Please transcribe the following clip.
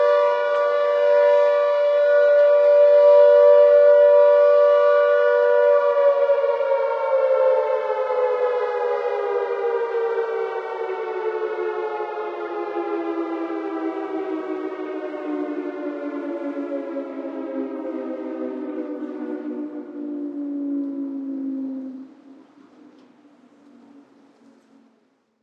(no speech)